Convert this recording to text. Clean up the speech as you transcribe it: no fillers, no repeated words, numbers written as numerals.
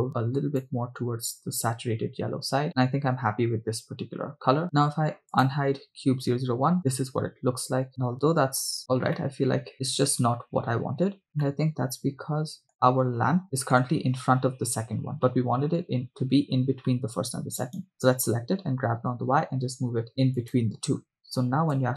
a little bit more towards the saturated yellow side, and I think I'm happy with this particular color. Now if I unhide cube 001, this is what it looks like, and although that's alright, I feel like it's just not what I wanted, and I think that's because our lamp is currently in front of the second one, but we wanted it to be in between the first and the second. So let's select it and grab it on the Y and just move it in between the two. So now when you